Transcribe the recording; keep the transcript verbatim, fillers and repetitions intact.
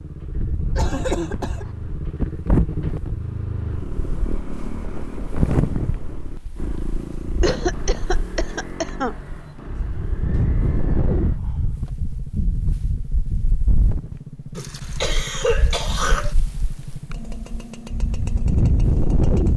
(no speech)